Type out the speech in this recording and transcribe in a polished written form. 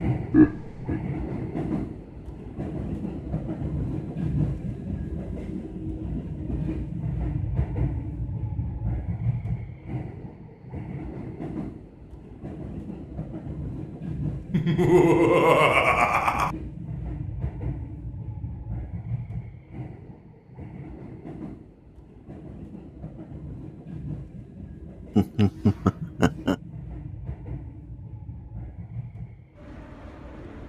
(no speech)